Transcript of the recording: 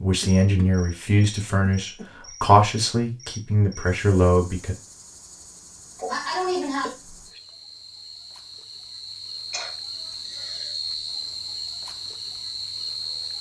which the engineer refused to furnish, cautiously keeping the pressure low because... I don't even have...